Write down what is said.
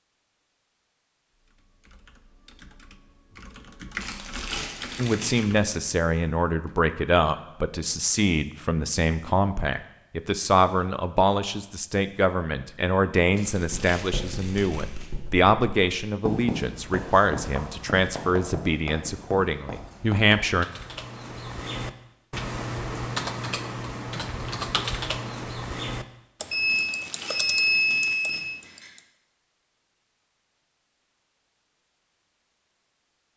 It would seem necessary in order to break it up, but to secede from the same compact. If the sovereign abolishes the State government and ordains and establishes a new one, the obligation of allegiance requires him to transfer his obedience accordingly. New Hampshire.